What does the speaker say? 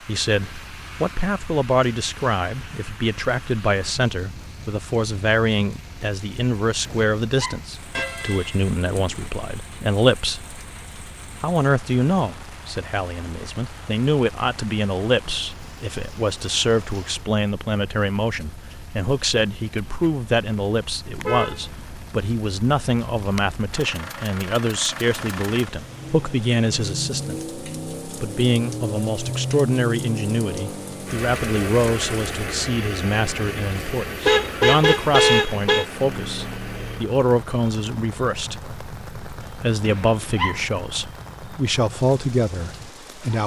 He said, "What path will a body describe if it be attracted by a center with a force varying as the inverse square of the distance?" To which Newton at once replied, "An ellipse." "How on earth do you know?" said Halley in amazement. They knew it ought to be an ellipse if it was to serve to explain the planetary motion, and Hooke said he could prove that an ellipse it was, but he was nothing of a mathematician, and the others scarcely believed him. Hooke began as his assistant, but being of a most extraordinary ingenuity, he rapidly rose so as to exceed his master in importance. Beyond the crossing point of focus, the order of cones is reversed, as the above figure shows. We shall fall together, and